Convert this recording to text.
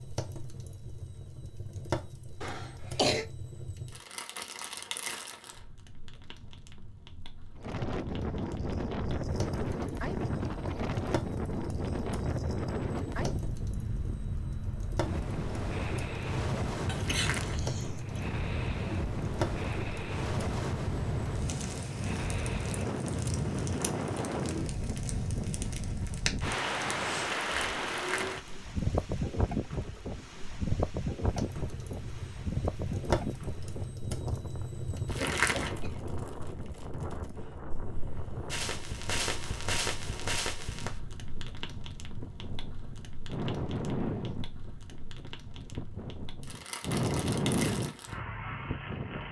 (no speech)